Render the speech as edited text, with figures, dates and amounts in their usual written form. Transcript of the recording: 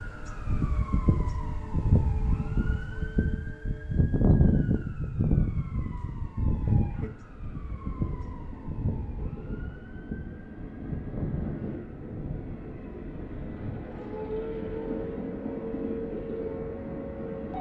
(no speech)